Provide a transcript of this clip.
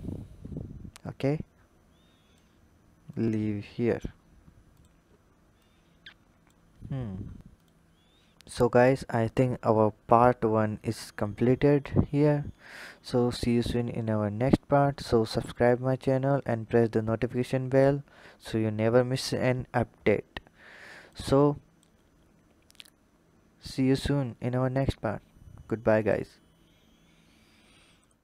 Okay, leave here. So guys, I think our part 1 is completed here. So see you soon in our next part. So subscribe my channel and press the notification bell so you never miss an update. So see you soon in our next part. Goodbye guys.